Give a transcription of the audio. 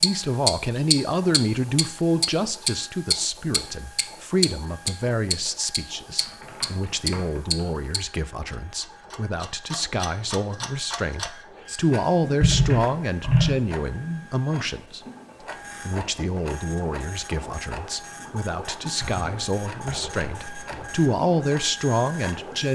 Least of all can any other meter do full justice to the spirit and freedom of the various speeches in which the old warriors give utterance, without disguise or restraint, to all their strong and genuine emotions. In which the old warriors give utterance, without disguise or restraint, to all their strong and genuine